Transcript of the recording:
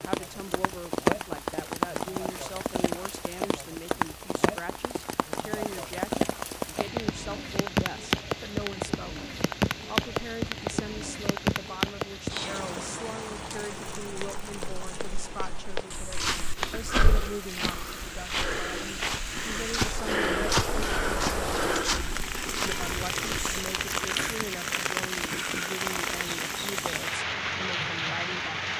how to tumble over a bed like that without doing yourself any worse damage than making a few scratches, tearing your jacket, and getting yourself full of dust. But no one spoke. While preparing to descend the slope at the bottom of which the barrel was slung and carried between Wilton and Bourne to the spot chosen for their camp. I was thinking of moving on to the dust and getting to some of the rest of the if I'm lucky to make it through soon enough to join you and giving the enemy a few bullets and make them riding back.